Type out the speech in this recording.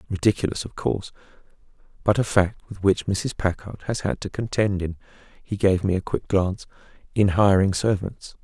Ridiculous, of course, but a fact with which Mrs. Packard has had to contend in, he gave me a quick glance, in hiring servants.